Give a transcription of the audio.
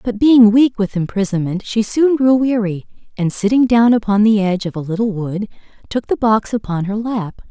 But being weak with imprisonment, she soon grew weary, and sitting down upon the edge of a little wood, took the box upon her lap,